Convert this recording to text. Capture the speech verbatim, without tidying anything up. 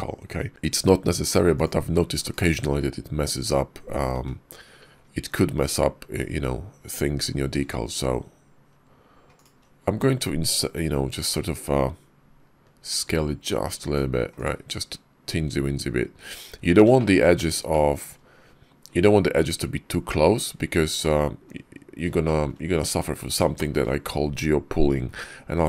Pascal, okay? It's not necessary, but I've noticed occasionally that it messes up. Um, it could mess up, you know, things in your decal. So I'm going to, you know, just sort of uh, scale it just a little bit, right? Just a teensy-weensy bit. You don't want the edges of, you don't want the edges to be too close, because uh, you're gonna you're gonna suffer from something that I call geo-pulling, and I'll